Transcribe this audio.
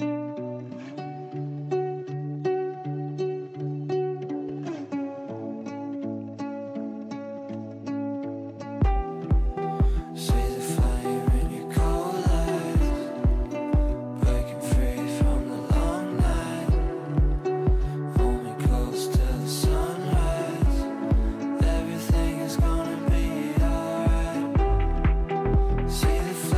(no speech)